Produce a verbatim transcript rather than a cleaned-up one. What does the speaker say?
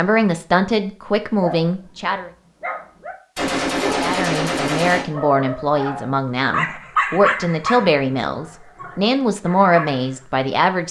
Remembering the stunted, quick-moving, chattering, chattering American-born employees among them worked in the Tilbury mills, Nan was the more amazed by the average